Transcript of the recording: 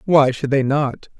Why should they not?